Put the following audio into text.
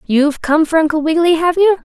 You've come for Uncle Wiggily, have you?